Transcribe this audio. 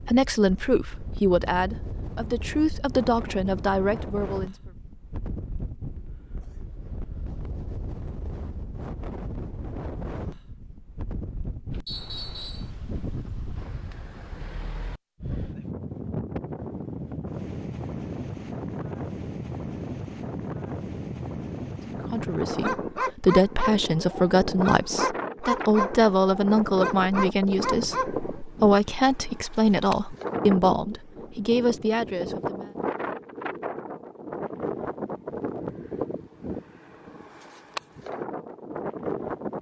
An excellent proof, he would add, of the truth of the doctrine of direct verbal inspiration. Controversy, the dead passions of forgotten lives. That old devil of an uncle of mine, began Eustace. Oh, I can't explain it all. Embalmed. He gave us the address of the man.